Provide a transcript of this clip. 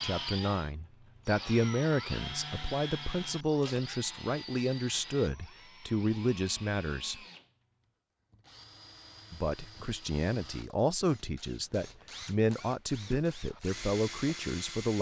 Chapter 9. That the Americans apply the principle of interest rightly understood to religious matters. But Christianity also teaches that men ought to benefit their fellow creatures for the